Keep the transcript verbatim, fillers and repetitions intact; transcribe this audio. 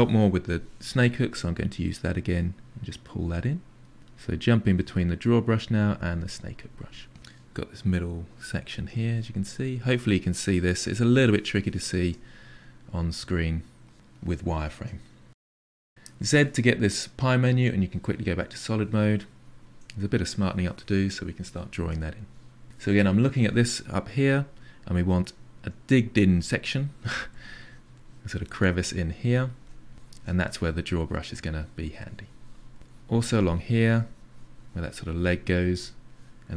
More with the snake hook, so I'm going to use that again and just pull that in. So jumping between the draw brush now and the snake hook brush. Got this middle section here, as you can see. Hopefully you can see this. It's a little bit tricky to see on screen with wireframe. Z to get this pie menu, and you can quickly go back to solid mode. There's a bit of smartening up to do, so we can start drawing that in. So again, I'm looking at this up here, and we want a digged in section, a sort of crevice in here. And that's where the draw brush is going to be handy. Also along here, where that sort of leg goes,